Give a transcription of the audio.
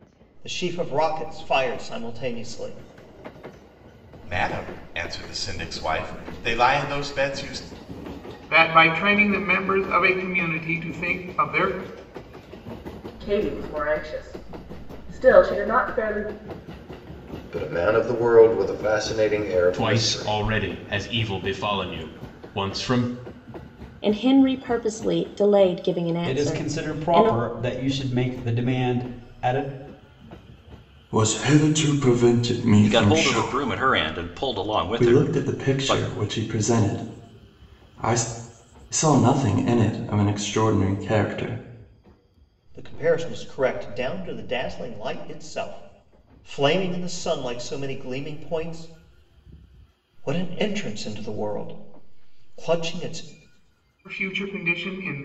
The sheaf of rockets fired simultaneously. Madam, answered the syndic's wife, they lie in those beds used... That by training the members of a community to think of their... Katie was more anxious. Still, she did not fairly... But a man of the world with a fascinating air of Twice mystery. Already has evil befallen you. Once from... And Henry purposely delayed giving an answer. It is considered proper that you should make the demand at it. Was hitherto prevented me from... He got hold of a broom at her end and pulled along with her. We looked at the picture which he presented. I saw nothing in it of an extraordinary character. The comparison is correct down to the dazzling light itself, flaming in the sun like so many gleaming points. What an entrance into the world, clutching its future condition in